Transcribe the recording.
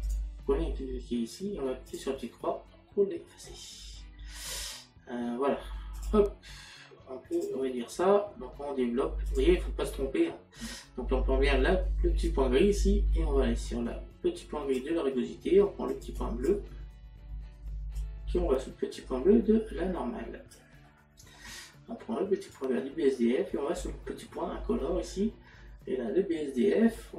Voilà, il est ici, on va cliquer sur la petite croix pour l'effacer. Voilà, hop, on va dire ça, donc on développe, vous voyez, il ne faut pas se tromper, hein. Donc on prend bien là, le petit point gris ici, et on va aller sur le petit point gris de la rugosité, on prend le petit point bleu, et on va sur le petit point bleu de la normale. On prend le petit point vert du BSDF, et on va sur le petit point incolore ici, et là le BSDF,